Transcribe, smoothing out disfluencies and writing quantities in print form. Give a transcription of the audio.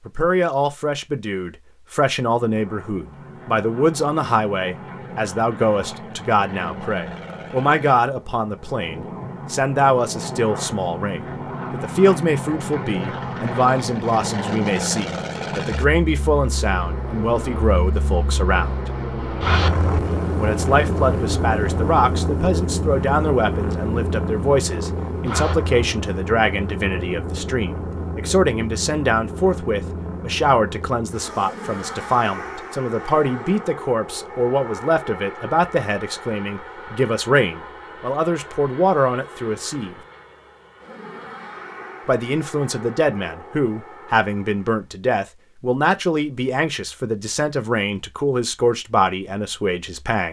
Prepare ya all fresh bedewed, fresh in all the neighborhood, by the woods on the highway, as thou goest to God now pray. O my God, upon the plain, send thou us a still small rain, that the fields may fruitful be, and vines and blossoms we may see, that the grain be full and sound, and wealthy grow the folks around. When its lifeblood bespatters the rocks, the peasants throw down their weapons and lift up their voices, in supplication to the dragon divinity of the stream, exhorting him to send down forthwith a shower to cleanse the spot from its defilement. Some of the party beat the corpse, or what was left of it, about the head, exclaiming, "Give us rain," while others poured water on it through a sieve. By the influence of the dead man, who, having been burnt to death, will naturally be anxious for the descent of rain to cool his scorched body and assuage his pangs.